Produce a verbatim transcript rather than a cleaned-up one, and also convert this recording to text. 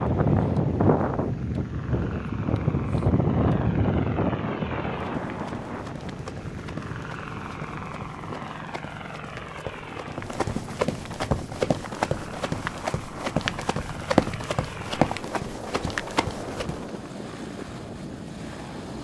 (no speech)